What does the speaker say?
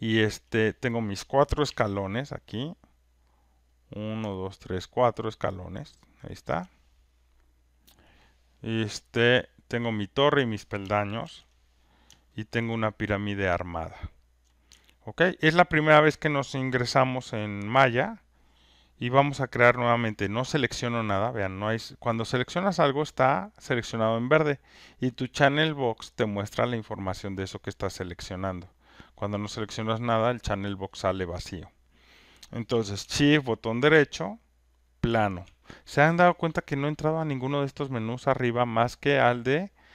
Y tengo mis 4 escalones aquí. 1, 2, 3, 4 escalones. Ahí está. Tengo mi torre y mis peldaños. Y tengo una pirámide armada. Ok, es la primera vez que nos ingresamos en Maya. Y vamos a crear nuevamente. No selecciono nada. Vean, cuando seleccionas algo está seleccionado en verde. Y tu channel box te muestra la información de eso que estás seleccionando. Cuando no seleccionas nada, el channel box sale vacío. Entonces, Shift, botón derecho, plano. ¿Se han dado cuenta que no he entrado a ninguno de estos menús arriba más que al de